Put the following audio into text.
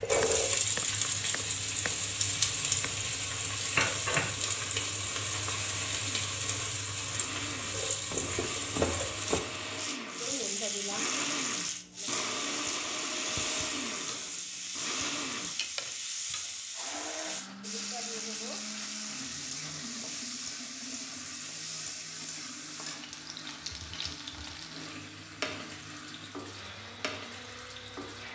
(no speech)